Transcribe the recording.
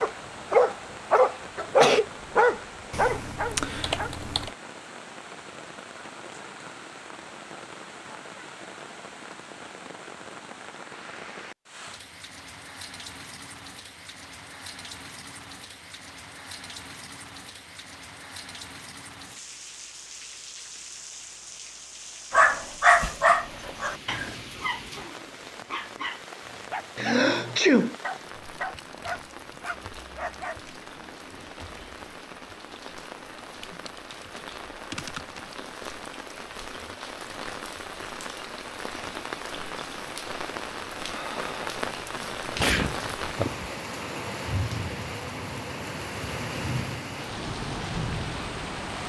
Chew.